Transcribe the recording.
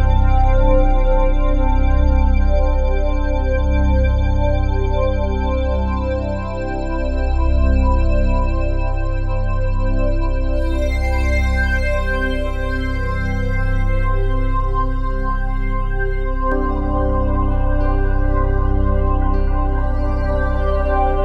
(no speech)